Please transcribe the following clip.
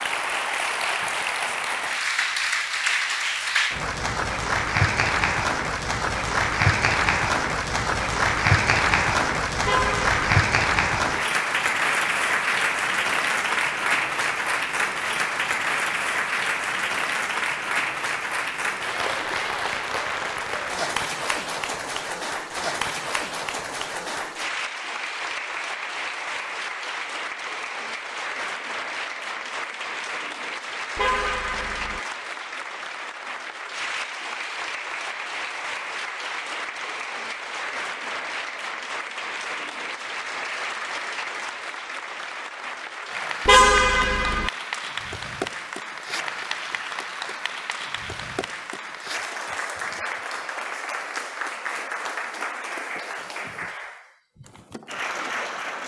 (no speech)